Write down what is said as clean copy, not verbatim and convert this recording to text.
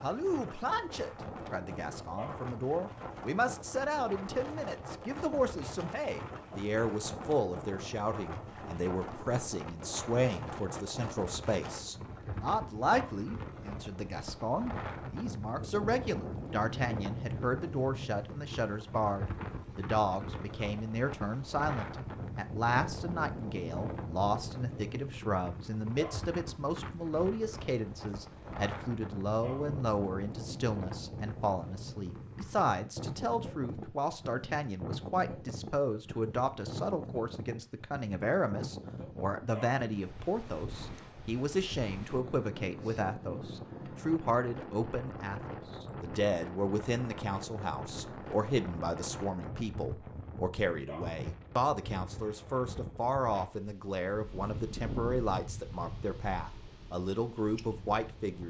"Halloo, Planchet!" cried the Gascon from the door. "We must set out in 10 minutes. Give the horses some hay." The air was full of their shouting, and they were pressing and swaying towards the central space. "Not likely," answered the Gascon. "These marks are regular." D'Artagnan had heard the door shut and the shutters barred. The dogs became in their turn silent. At last a nightingale, lost in a thicket of shrubs, in the midst of its most melodious cadences, had fluted low and lower into stillness and fallen asleep. Besides, to tell truth, whilst D'Artagnan was quite disposed to adopt a subtle course against the cunning of Aramis or the vanity of Porthos, he was ashamed to equivocate with Athos, true-hearted, open Athos. The dead were within the council house, or hidden by the swarming people, or carried away. He saw the councillors first afar off in the glare of one of the temporary lights that marked their path. A little group of white figures